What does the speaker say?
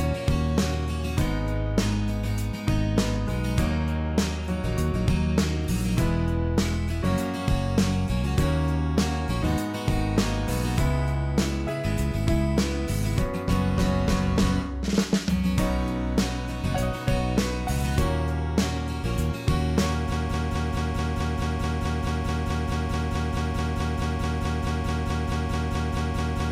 (no speech)